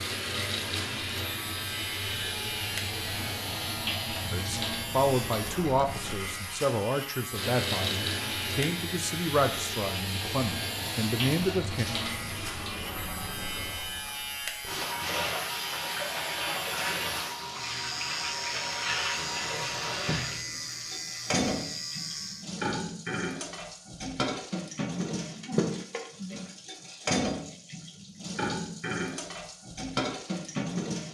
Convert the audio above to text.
Followed by 2 officers and several archers of that body, came to the city registrar named Clement and demanded of him